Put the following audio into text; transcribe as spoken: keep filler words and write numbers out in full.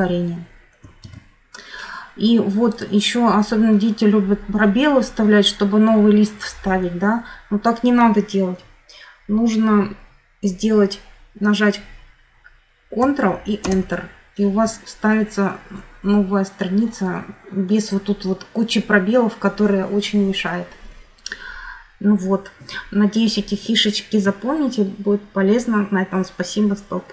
варенье. И вот еще особенно дети любят пробелы вставлять, чтобы новый лист вставить, да. Но так не надо делать. Нужно сделать, нажать контрол и Enter. И у вас вставится новая страница без вот тут вот кучи пробелов, которые очень мешают. Ну вот, надеюсь, эти фишечки запомните, будет полезно. На этом спасибо, стоп.